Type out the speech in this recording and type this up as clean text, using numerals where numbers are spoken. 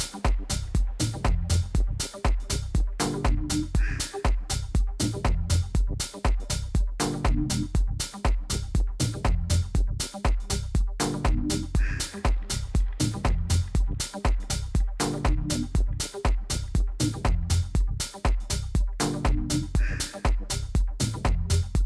(no speech)